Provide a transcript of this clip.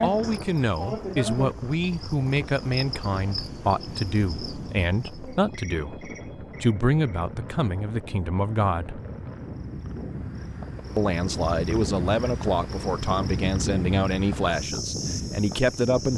All we can know is what we who make up mankind ought to do, and not to do, to bring about the coming of the kingdom of God. Landslide. It was 11 o'clock before Tom began sending out any flashes, and he kept it up until